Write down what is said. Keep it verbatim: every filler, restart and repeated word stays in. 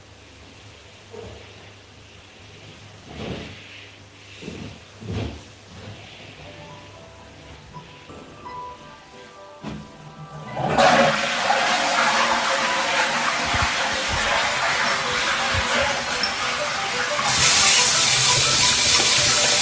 (no speech)